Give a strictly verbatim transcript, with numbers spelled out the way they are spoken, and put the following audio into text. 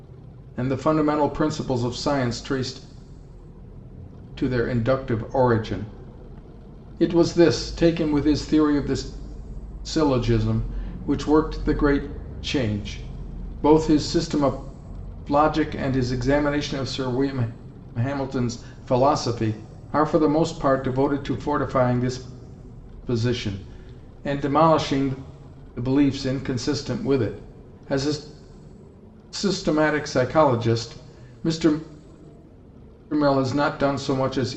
and the fundamental principles of science traced to their inductive origin. It was this, taken with his theory of this syllogism, which worked the great change. Both his system of logic and his examination of Sir William Hamilton's philosophy are for the most part devoted to fortifying this position, and demolishing the beliefs inconsistent with it. As a systematic psychologist, Mister Mill has not done so much as